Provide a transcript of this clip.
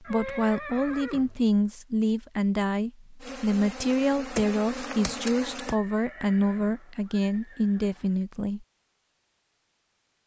But while all living things live and die, the material thereof is used over and over again indefinitely.